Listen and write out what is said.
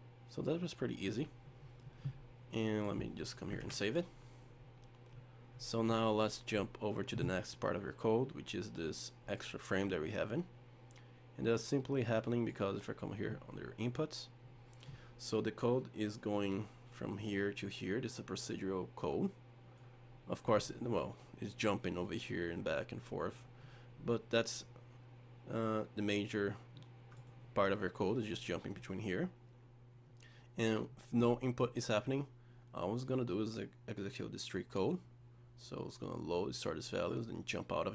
So that was pretty easy. And let me just come here and save it. So now let's jump over to the next part of your code, which is this extra frame that we have in. And that's simply happening because if I come here under inputs, so the code is going from here to here. This is a procedural code. Of course, well, it's jumping over here and back and forth, but that's the major part of your code is just jumping between here. And if no input is happening, all it's gonna do is execute this street code. So it's gonna load, start its values, and jump out of